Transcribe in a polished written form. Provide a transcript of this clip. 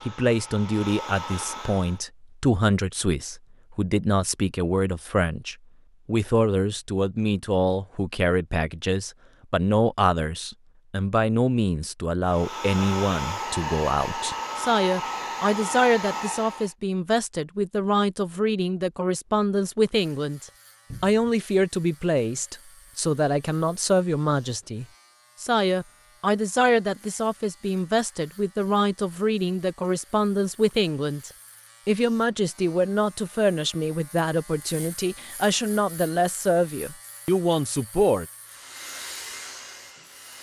He placed on duty at this point 200 Swiss, who did not speak a word of French, with orders to admit all who carried packages, but no others, and by no means to allow anyone to go out. Sire, I desire that this office be invested with the right of reading the correspondence with England. I only fear to be placed, so that I cannot serve your Majesty. Sire, I desire that this office be invested with the right of reading the correspondence with England. If your Majesty were not to furnish me with that opportunity, I should not the less serve you. You want support?